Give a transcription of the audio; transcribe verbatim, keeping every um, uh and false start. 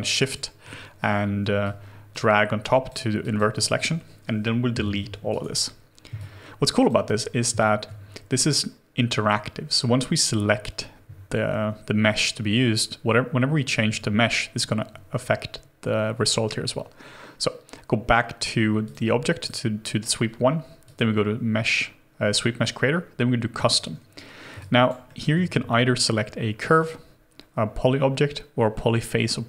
shift and uh, drag on top to invert the selection, and then we'll delete all of this. What's cool about this is that this is interactive. So once we select the, the mesh to be used, whatever, whenever we change the mesh, it's going to affect the result here as well. So go back to the object, to, to the sweep one, then we go to mesh, uh, sweep mesh creator, then we do custom. Now here you can either select a curve, a poly object, or a polyface